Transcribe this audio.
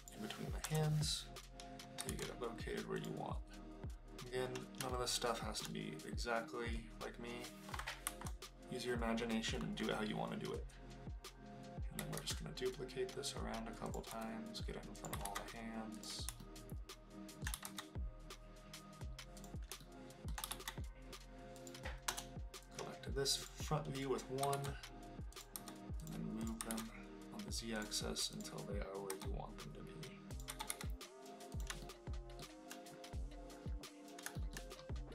in between the hands until you get it located where you want. Again, none of this stuff has to be exactly like me. Use your imagination and do it how you want to do it. And then we're just going to duplicate this around a couple times, get it in front of all the hands. Go back to this front view with one, and then move them on the Z-axis until they are where you want them to be.